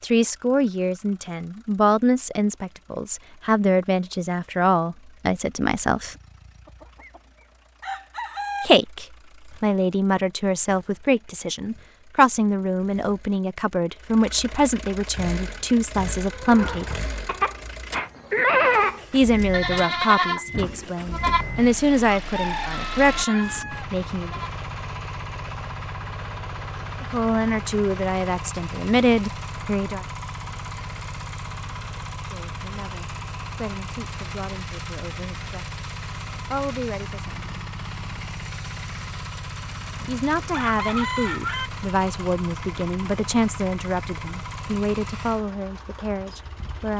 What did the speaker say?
"60 years and 10, baldness and spectacles have their advantages after all," I said to myself. "Cake," my lady muttered to herself with great decision, crossing the room and opening a cupboard, from which she presently returned with 2 slices of plum cake. "These are merely the rough copies," he explained, "and as soon as I have put in the final corrections, making a colon or 2 that I have accidentally omitted, another, spreading sheets of blotting paper over his breast. All will be ready for Sunday. He's not to have any food," the vice warden was beginning, but the Chancellor interrupted him. He waited to follow her into the carriage, where